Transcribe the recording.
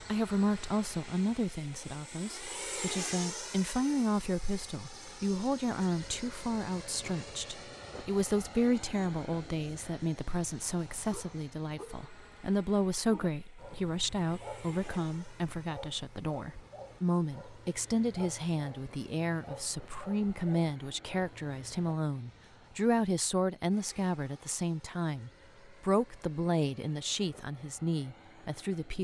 I have remarked also another thing, said Athos, which is that, in firing off your pistol, you hold your arm too far outstretched. It was those very terrible old days that made the present so excessively delightful, and the blow was so great, he rushed out, overcome, and forgot to shut the door. Momin extended his hand with the air of supreme command which characterized him alone, drew out his sword and the scabbard at the same time, broke the blade in the sheath on his knee, and threw the piece